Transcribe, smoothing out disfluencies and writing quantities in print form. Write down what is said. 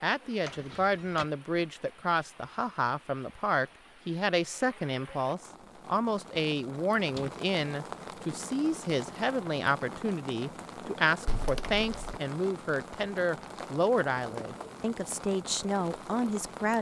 At the edge of the garden on the bridge that crossed the Ha-Ha from the park, he had a second impulse, almost a warning within, to seize his heavenly opportunity to ask for thanks and move her tender, lowered eyelid. Think of stage snow on his crowd.